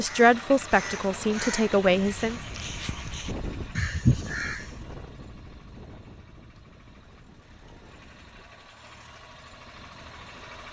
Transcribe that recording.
This dreadful spectacle seemed to take away his senses.